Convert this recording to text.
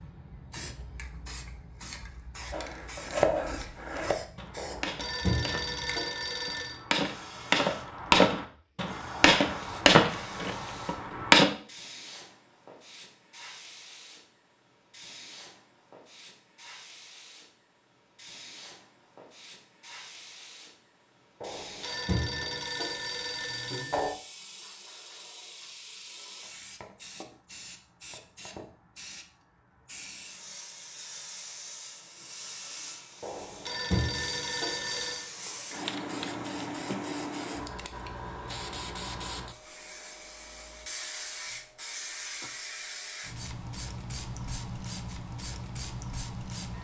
(no speech)